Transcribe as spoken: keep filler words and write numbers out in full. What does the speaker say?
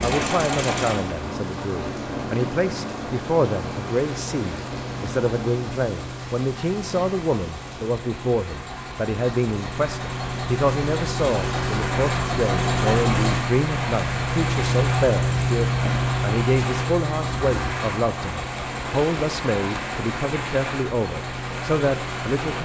I will try another challenge then, said the Druid, and he placed before them a grey sea instead of a green plain. When the king saw the woman that was before him, that he had been in quest of, he thought he never saw in the forest day, nor indeed dream at night, creature so fair as dear Fair, and he gave his full heart's weight of love to her. The hole thus made could be covered carefully over, so that a little